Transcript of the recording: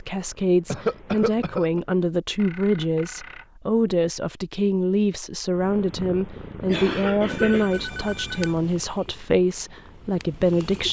cascades, and echoing under the 2 bridges. Odors of decaying leaves surrounded him, and the air of the night touched him on his hot face like a benediction.